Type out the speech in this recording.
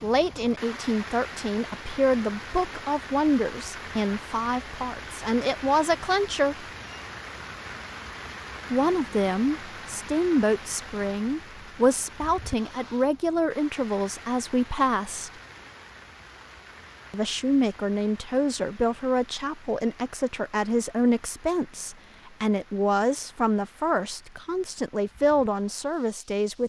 Late in 1813 appeared the Book of Wonders in 5 parts, and it was a clincher. One of them, Steamboat Spring, was spouting at regular intervals as we passed. The shoemaker named Tozer built her a chapel in Exeter at his own expense, and it was, from the first, constantly filled on service days with